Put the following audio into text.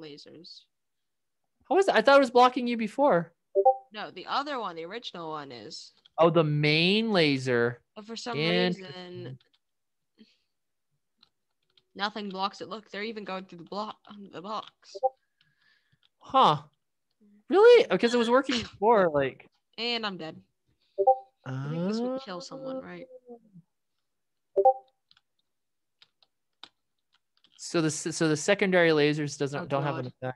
lasers. I thought it was blocking you before. No, the other one, the original one is. Oh, the main laser. But for some reason, nothing blocks it. Look, they're even going through the box. Huh. Really? Because it was working before, like. And I'm dead. I think this would kill someone, right? So the secondary lasers don't have an effect.